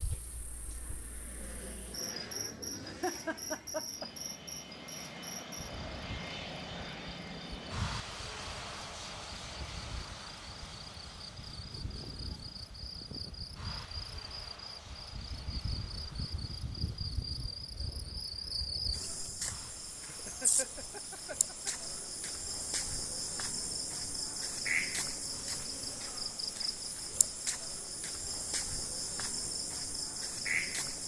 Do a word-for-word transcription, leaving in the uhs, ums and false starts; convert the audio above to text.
(no speech)